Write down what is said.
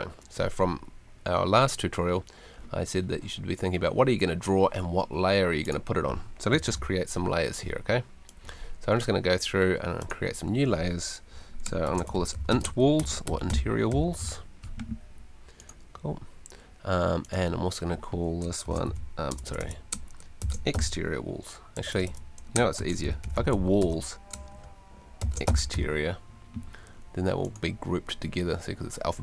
So from our last tutorial, I said that you should be thinking about what are you going to draw and what layer are you going to put it on. So let's just create some layers here, okay? So I'm just going to go through and create some new layers. So I'm going to call this int walls or interior walls. Cool. And I'm also going to call this one, exterior walls. Actually, you know what's easier? If I go walls, exterior, then that will be grouped together, see, because it's alphabetical.